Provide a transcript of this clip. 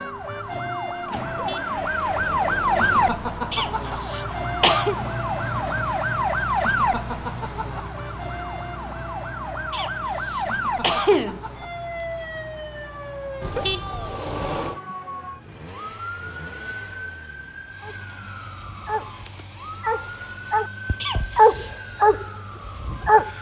(no speech)